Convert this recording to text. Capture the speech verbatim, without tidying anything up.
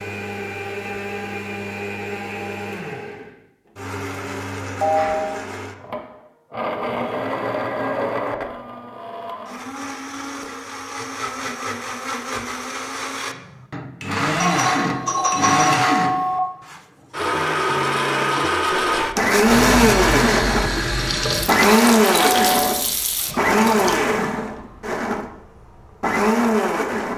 (no speech)